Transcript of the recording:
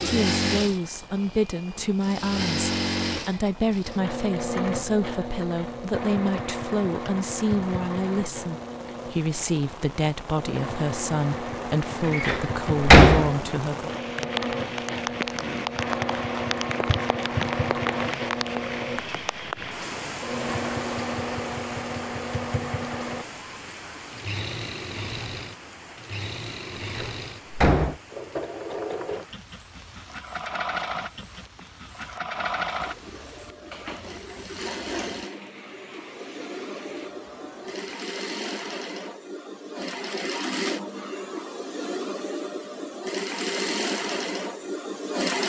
Tears rose unbidden to my eyes, and I buried my face in the sofa pillow that they might flow unseen while I listened. He received the dead body of her son and folded the cold form to her.